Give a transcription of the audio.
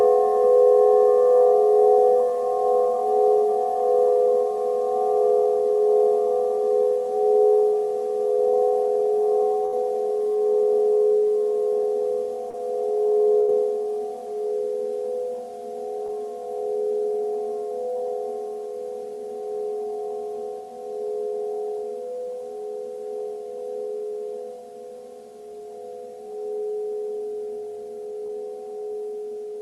(no speech)